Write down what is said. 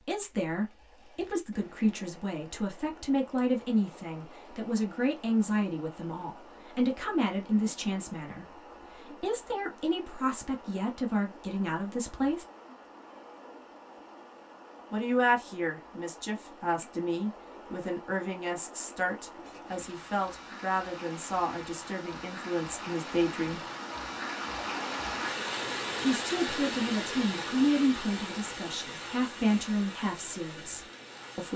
Is there? It was the good creature's way to affect to make light of anything that was a great anxiety with them all, and to come at it in this chance manner. Is there any prospect yet of our getting out of this place? What are you at here, mischief? Asked Demi, with an Irving-esque start, as he felt rather than saw a disturbing influence in his daydream. He still appeared to have attained the culminating point of the discussion, half bantering, half serious.